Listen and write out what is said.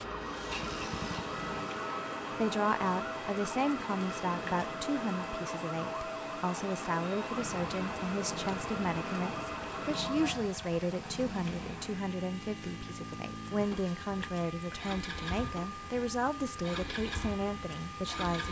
they draw out of the same common stock about 200 pieces of 8, also a salary for the surgeon and his chest of medicaments, which usually is rated at 200 or 250 pieces of 8. When being contrary returned to Jamaica, they resolved to steer the Cape St. Anthony, which lies